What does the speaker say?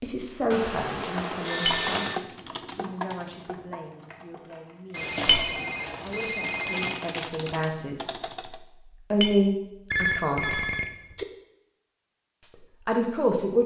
It is so pleasant to have someone to trust. I know I should be blamed, so you're blaming me again. I wish I could tell you everything about it. Only I can't. And of course it would